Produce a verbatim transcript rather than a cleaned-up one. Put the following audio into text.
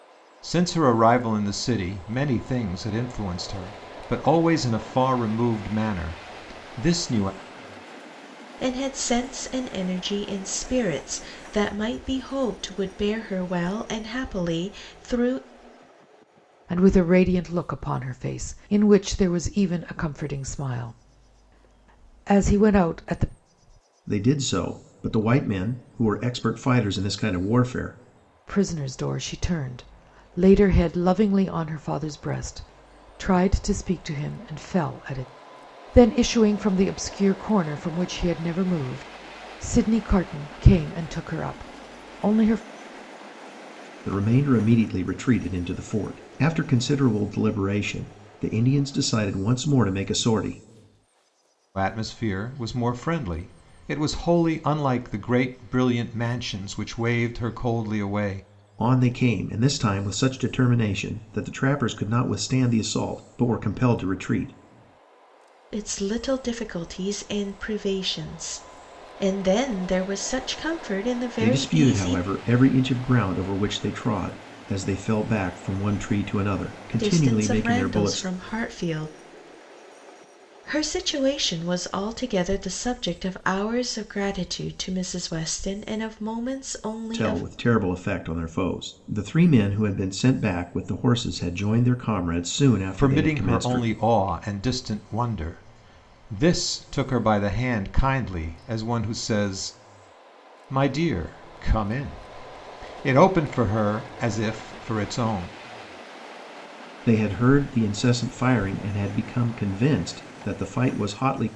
Since her arrival in the city many things had influenced her, but always in a far removed manner. This new and had sense and energy and spirits that might be hoped would bear her well and happily through, and with a radiant look upon her face, in which there was even a comforting smile. As he went out at the They did so, but the white men, who were expert fighters in this kind of warfare, prisoner's door, she turned, laid her head lovingly on her father's breast, tried to speak to him, and fell at it. Then, issuing from the obscure corner from which he had never moved, Sidney Carton came and took her up. Only her... The remainder immediately retreated into the fort. After considerable deliberation, the Indians decided once more to make a sortie. The atmosphere was more friendly. It was wholly unlike the great, brilliant mansions which waved her coldly away. On they came, and this time with such determination that the trappers could not withstand the assault, but were compelled to retreat. Its little difficulties and privations. And then there was such comfort in the very They disputed, easy... however, every inch of ground over which they trod, as they fell back from one tree to another, continually making their bullets from Hartfield. Her situation was altogether the subject of hours of gratitude to Missus Weston, and of moments only tell of... with terrible effect on their foes. The three men who had been sent back with the horses had joined their comrades soon after permitting they had her only awe and distant wonder. This took her by the hand kindly, as one who says, "My dear, come in." It opened for her as if for its own. They had heard the incessant firing and had become convinced that the fight was hotly